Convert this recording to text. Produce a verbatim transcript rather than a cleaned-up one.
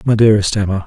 My dearest Emma,